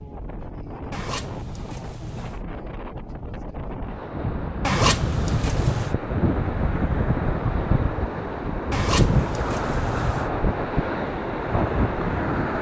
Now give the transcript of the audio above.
E conforme o ponto basicamente.